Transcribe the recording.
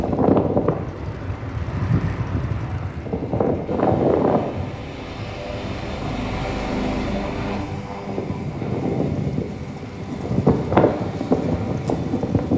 (no speech)